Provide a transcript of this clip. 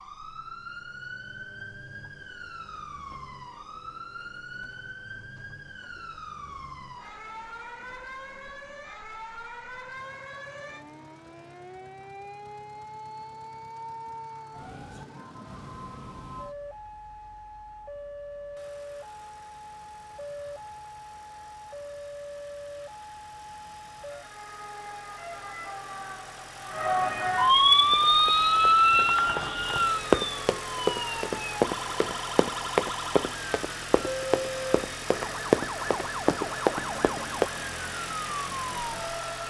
(no speech)